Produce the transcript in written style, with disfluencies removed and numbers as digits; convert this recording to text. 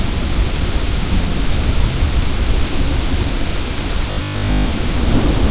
(no speech)